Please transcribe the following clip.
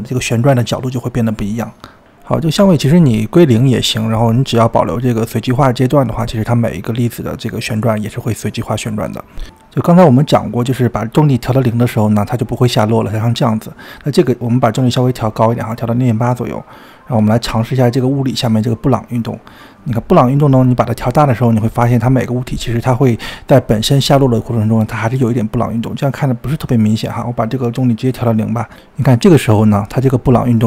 这个旋转的角度就会变得不一样。好，这个相位其实你归0也行，然后你只要保留这个随机化阶段的话，其实它每一个粒子的这个旋转也是会随机化旋转的。就刚才我们讲过，就是把重力调到0的时候呢，它就不会下落了，它像这样子。那这个我们把重力稍微调高一点哈，调到 0.8 左右。然后我们来尝试一下这个物理下面这个布朗运动。你看布朗运动呢，你把它调大的时候，你会发现它每个物体其实它会在本身下落的过程中，它还是有一点布朗运动，这样看的不是特别明显哈。我把这个重力直接调到0吧，你看这个时候呢，它这个布朗运动